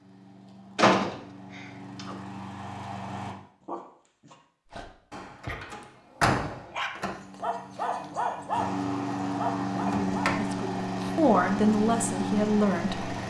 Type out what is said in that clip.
More than the lesson he had learned.